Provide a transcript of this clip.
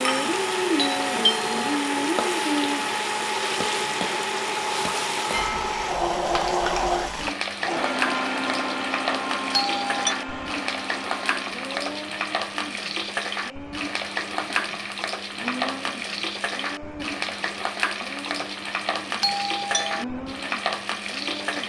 (no speech)